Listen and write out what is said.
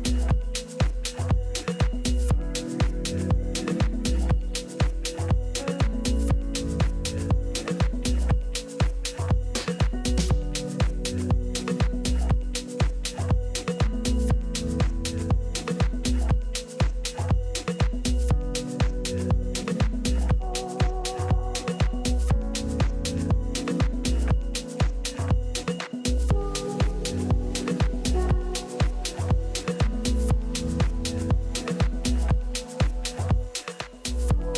(no speech)